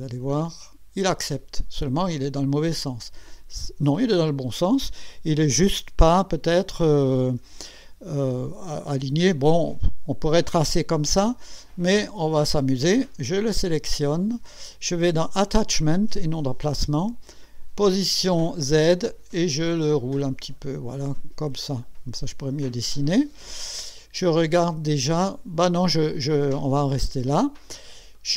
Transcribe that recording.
Vous allez voir, il accepte, seulement il est dans le mauvais sens. Non, il est dans le bon sens, il est juste pas peut-être aligné. Bon, on pourrait tracer comme ça, mais on va s'amuser. Je le sélectionne, je vais dans Attachment et non dans Placement, position Z, et je le roule un petit peu, voilà, comme ça je pourrais mieux dessiner. Je regarde déjà, bah non, on va en rester là.